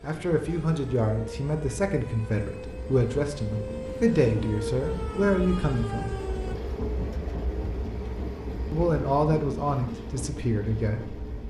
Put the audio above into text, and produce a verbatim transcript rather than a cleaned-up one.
After a few hundred yards, he met the second Confederate, who addressed him. "Good day, dear sir. Where are you coming from?" Well, and all that was on it disappeared again.